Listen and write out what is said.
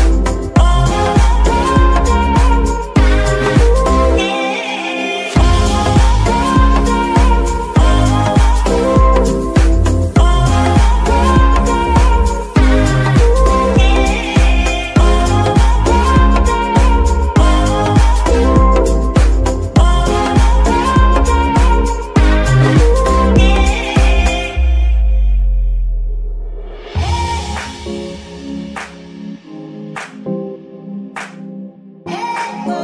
(no speech)